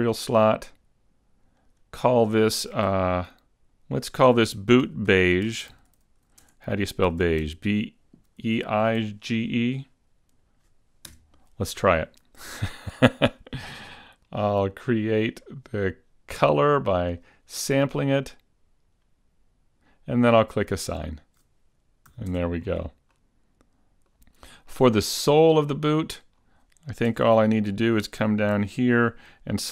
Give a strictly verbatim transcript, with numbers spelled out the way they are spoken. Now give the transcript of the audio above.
slot. Call this, uh, let's call this boot beige. How do you spell beige? B E I G E? Let's try it. I'll create the color by sampling it, and then I'll click Assign. And there we go. For the sole of the boot, I think all I need to do is come down here and